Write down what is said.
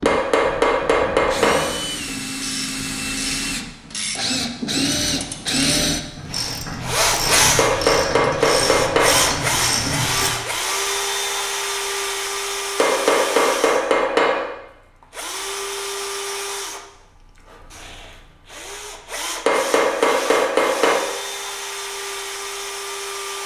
(no speech)